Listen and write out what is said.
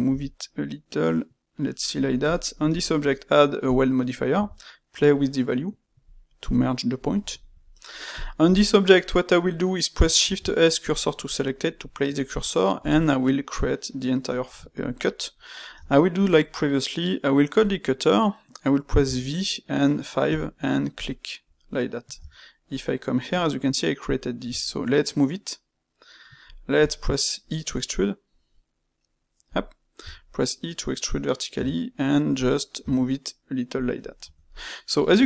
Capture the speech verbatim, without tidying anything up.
move it a little, let's see like that. On this object add a weld modifier, play with the value to merge the point. On this object what I will do is press Shift S cursor to selected to place the cursor, and I will create the entire uh, cut. I will do like previously, I will cut the cutter, I will press V and five and click like that. If I come here, as you can see, I created this. So let's move it. Let's press E to extrude. Up. Press E to extrude vertically and just move it a little like that. So as you